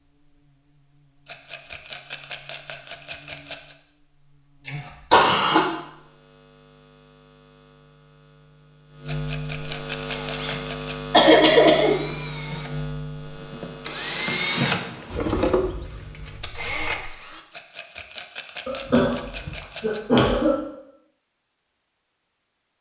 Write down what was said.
(no speech)